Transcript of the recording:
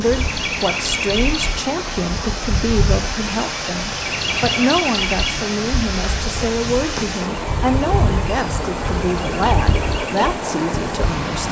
what strange champion it could be that could help them, but no one got so near him as to say a word to him, and no one guessed it could be the lad. That's easy to understand.